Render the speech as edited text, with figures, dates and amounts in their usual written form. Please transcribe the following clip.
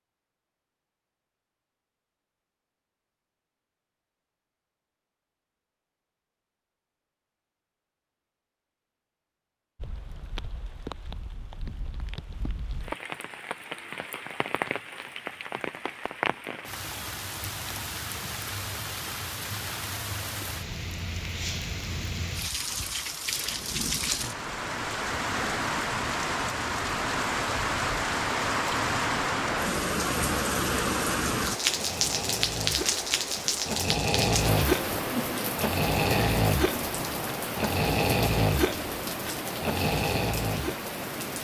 (no speech)